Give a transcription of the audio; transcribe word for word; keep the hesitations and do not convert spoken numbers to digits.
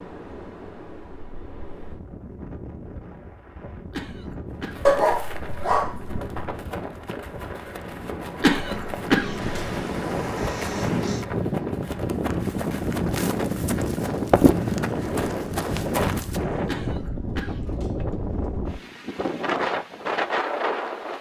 (no speech)